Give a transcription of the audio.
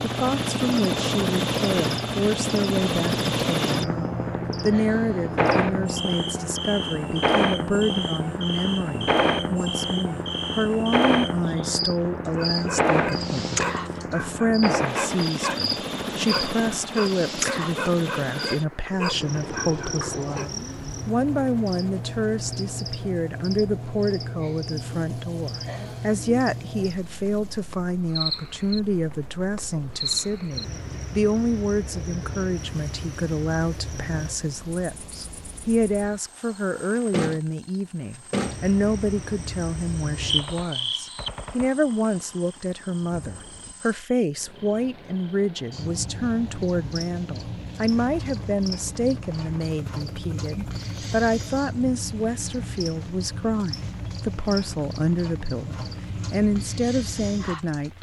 The thoughts from which she recoiled forced their way back to Taylor. The narrative of the nursemaid's discovery became a burden on her memory once more. Her longing eyes stole a last look at him. A frenzy seized her. She pressed her lips to the photograph in a passion of hopeless love. One by one, the tourists disappeared under the portico of the front door. As yet, he had failed to find the opportunity of addressing to Sydney the only words of encouragement he could allow to pass his lips. He had asked for her earlier in the evening, and nobody could tell him where she was. He never once looked at her mother. Her face, white and rigid, was turned toward Randall. "I might have been mistaken," the maid repeated, "but I thought Miss Westerfield was crying." The parcel under the pillow, and instead of saying good night